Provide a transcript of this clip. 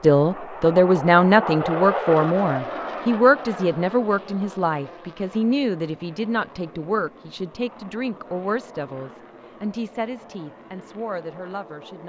Still, though there was now nothing to work for more, he worked as he had never worked in his life, because he knew that if he did not take to work, he should take to drink or worse devils, and he set his teeth and swore that her lover should not